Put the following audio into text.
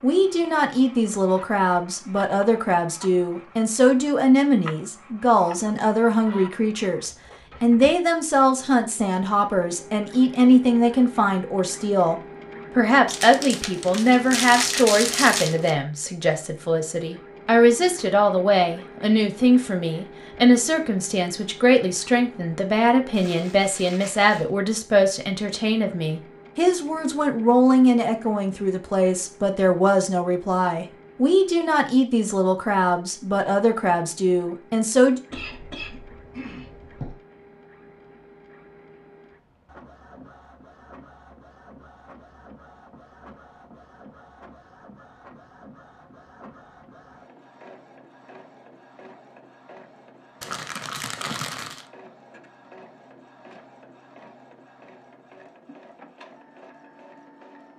We do not eat these little crabs, but other crabs do, and so do anemones, gulls, and other hungry creatures. And they themselves hunt sandhoppers and eat anything they can find or steal. Perhaps ugly people never have stories happen to them, suggested Felicity. I resisted all the way, a new thing for me, and a circumstance which greatly strengthened the bad opinion Bessie and Miss Abbott were disposed to entertain of me. His words went rolling and echoing through the place, but there was no reply. We do not eat these little crabs, but other crabs do, and so...